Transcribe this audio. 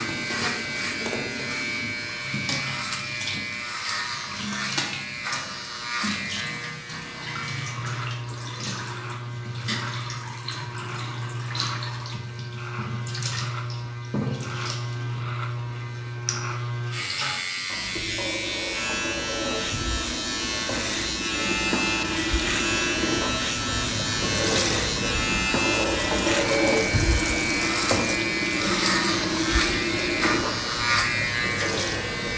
(no speech)